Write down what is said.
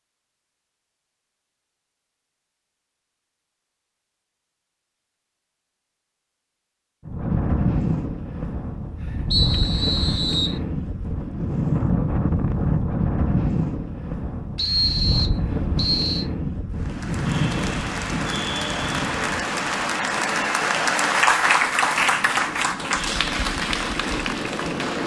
(no speech)